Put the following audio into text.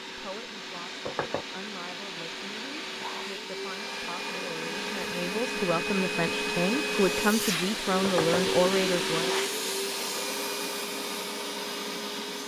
Poet and philosopher, unrivaled listening, with the final possible arrangement at Naples to welcome the French king, who would come to dethrone the learned orator's wife.